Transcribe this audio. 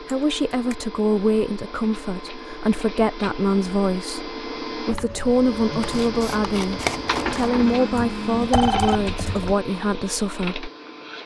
How was she ever to go away into comfort and forget that man's voice, with the tone of unutterable agony, telling more by far than his words of what he had to suffer?